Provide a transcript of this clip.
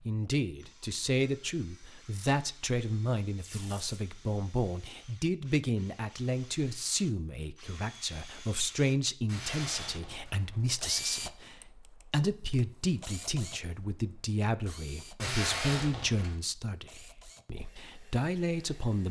Indeed, to say the truth, that trait of mind in the philosophic bonbon did begin at length to assume a character of strange intensity and mysticism, and appeared deeply tinctured with the diablerie of his early German study. Dilate upon the